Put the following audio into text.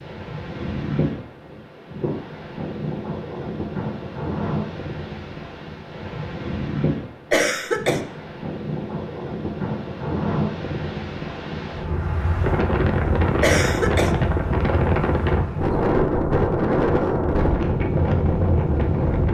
(no speech)